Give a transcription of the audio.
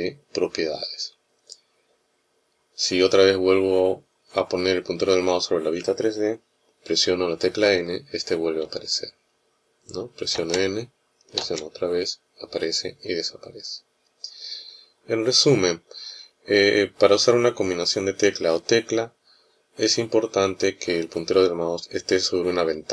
de propiedades. Si otra vez vuelvo a poner el puntero del mouse sobre la vista 3D, presiono la tecla N, este vuelve a aparecer, ¿no? Presiono N, presiono otra vez, aparece y desaparece. En resumen, para usar una combinación de tecla o tecla, es importante que el puntero del mouse esté sobre una ventana.